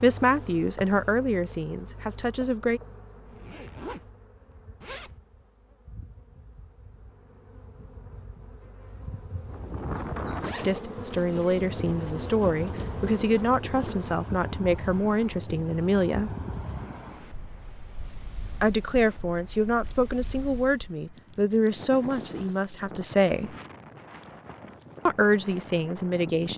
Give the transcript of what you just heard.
Miss Matthews, in her earlier scenes, has touches of great distance during the later scenes of the story because he could not trust himself not to make her more interesting than Amelia. I declare, Florence, you have not spoken a single word to me, though there is so much that you must have to say. I do not urge these things in mitigation